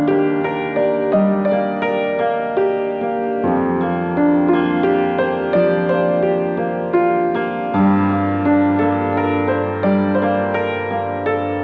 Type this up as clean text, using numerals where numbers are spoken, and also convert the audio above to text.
(no speech)